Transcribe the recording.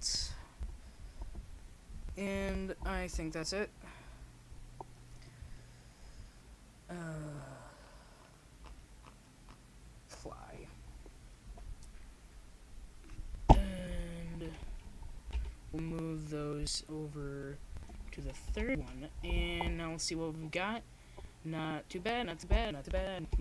And I think that's it. Fly. And we'll move those over to the third one. And now let's see what we've got. Not too bad, not too bad, not too bad.